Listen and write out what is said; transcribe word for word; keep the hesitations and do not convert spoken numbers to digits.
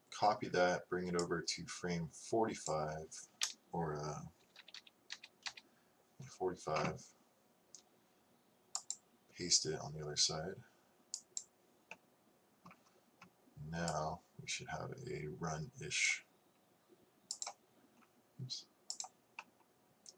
copy that, bring it over to frame forty-five, or uh, forty-five, paste it on the other side. Now we should have a run-ish. Oops.